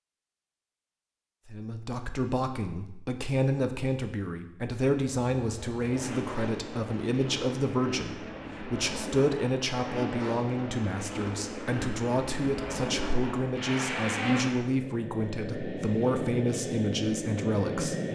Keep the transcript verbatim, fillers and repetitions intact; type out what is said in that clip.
Him Doctor Bocking, a canon of Canterbury, and their design was to raise the credit of an image of the Virgin, which stood in a chapel belonging to masters, and to draw to it such pilgrimages as usually frequented the more famous images and relics.